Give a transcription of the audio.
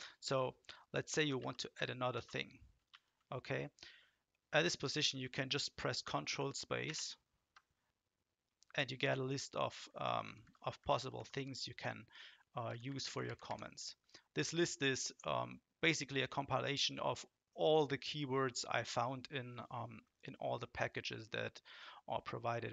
So let's say you want to add another thing. Okay, at this position you can just press Control space, and you get a list of possible things you can use for your comments. This list is basically a compilation of all the keywords I found in all the packages that are provided